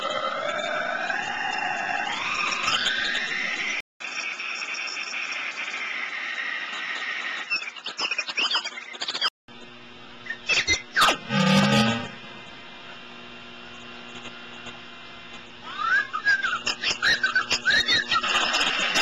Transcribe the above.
(no speech)